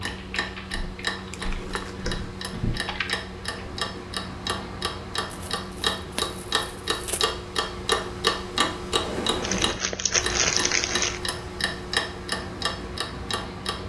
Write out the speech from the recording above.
(no speech)